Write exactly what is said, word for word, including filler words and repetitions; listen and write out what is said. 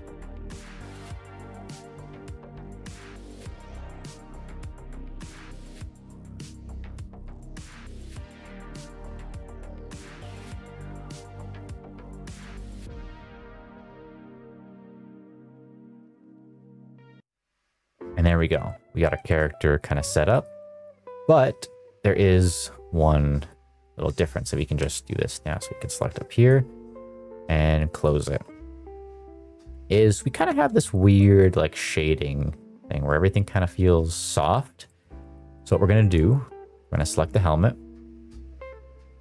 And there we go. We got our character kind of set up, but there is one little difference. So we can just do this now. So we can select up here and close it. Is we kind of have this weird like shading thing where everything kind of feels soft. So what we're going to do, we're going to select the helmet.